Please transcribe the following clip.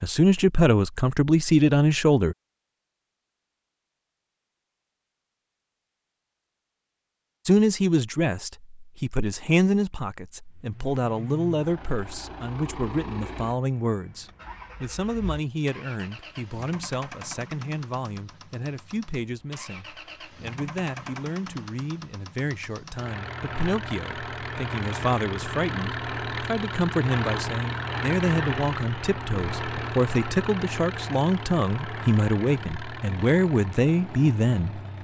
As soon as Geppetto was comfortably seated on his shoulder, as soon as he was dressed, he put his hands in his pockets and pulled out a little leather purse on which were written the following words. With some of the money he had earned, he bought himself a second-hand volume that had a few pages missing, and with that he learned to read in a very short time. But Pinocchio, thinking his father was frightened, tried to comfort him by saying there they had to walk on tiptoes, for if they tickled the shark's long tongue he might awaken, and where would they be then?